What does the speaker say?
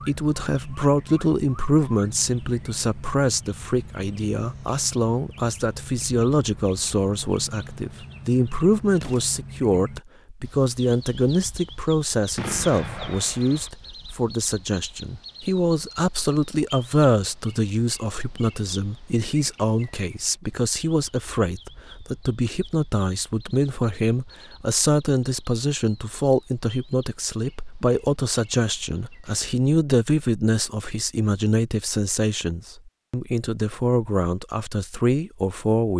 It would have brought little improvement simply to suppress the freak idea as long as that physiological source was active. The improvement was secured because the antagonistic process itself was used for the suggestion. He was absolutely averse to the use of hypnotism in his own case because he was afraid that to be hypnotized would mean for him a certain disposition to fall into hypnotic sleep by autosuggestion, as he knew the vividness of his imaginative sensations into the foreground after 3 or 4 weeks.